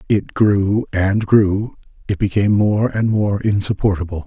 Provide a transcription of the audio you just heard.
It grew and grew. It became more and more insupportable.